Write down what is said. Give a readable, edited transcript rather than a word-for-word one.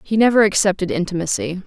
He never accepted intimacy.